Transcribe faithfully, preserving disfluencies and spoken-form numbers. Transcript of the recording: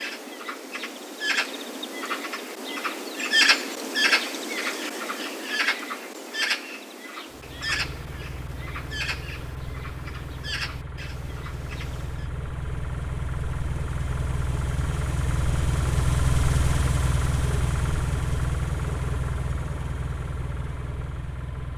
(no speech)